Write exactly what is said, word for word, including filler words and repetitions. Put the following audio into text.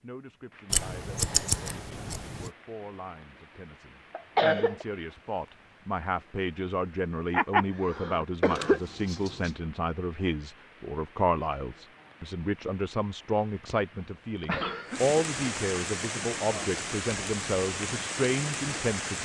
No description that I have ever seen were four lines of Tennyson. And in serious thought, my half-pages are generally only worth about as much as a single sentence either of his or of Carlyle's, in which, under some strong excitement of feeling, all the details of visible objects presented themselves with a strange intensity.